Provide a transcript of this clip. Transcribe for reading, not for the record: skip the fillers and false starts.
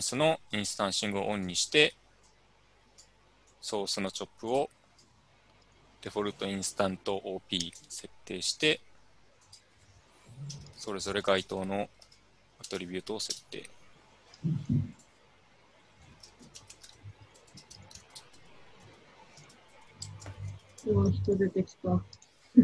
スのインスタンシングをオンにして、ソースのチョップをデフォルトインスタント OP 設定して、それぞれ該当のアトリビュートを設定。今人出てきた。